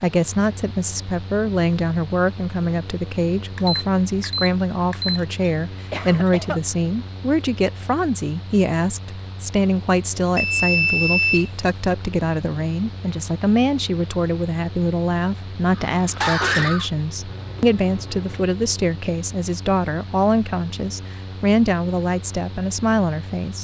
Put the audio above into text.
"I guess not," said Mrs. Pepper, laying down her work and coming up to the cage, while Phronsie, scrambling off from her chair, hurried to the scene. "Where'd you get Phronsie?" he asked, standing quite still at sight of the little feet tucked up to get out of the rain. "And just like a man," she retorted with a happy little laugh, "not to ask for explanations." He advanced to the foot of the staircase as his daughter, all unconscious, ran down with a light step and a smile on her face.